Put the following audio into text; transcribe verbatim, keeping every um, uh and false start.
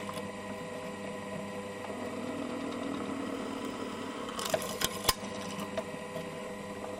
(no speech)